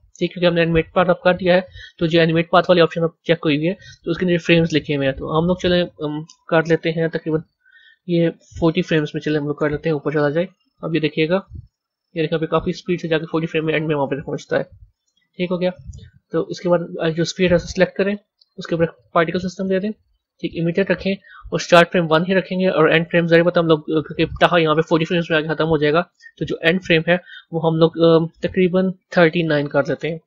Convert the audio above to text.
ठीक, क्योंकि हमने एनिमेट पार्ट अब कर दिया है, तो जो एनिमेट पाथ वाली ऑप्शन अब चेक हुई है तो उसके अंदर फ्रेम्स लिखे हुए हैं। तो हम लोग चले कर लेते हैं तकरीबन ये 40 फ्रेम्स में, चले हम लोग कर लेते हैं, ऊपर चला जाए। अब ये देखिएगा, ये देखिए काफ़ी स्पीड से जाकर 40 फ्रेम में एंड में वहाँ पर पहुँचता है। ठीक हो गया। तो इसके बाद जो स्फीयर है सिलेक्ट करें, उसके ऊपर पार्टिकल सिस्टम दे दें, ठीक, इमीडिएट रखें और स्टार्ट फ्रेम 1 ही रखेंगे और एंड फ्रेम ज़रूर पता हम लोग, क्योंकि टाहा यहाँ पे 40 फ्रेम्स में आगे खत्म हो जाएगा, तो जो एंड फ्रेम है वो हम लोग तकरीबन 39 कर देते हैं।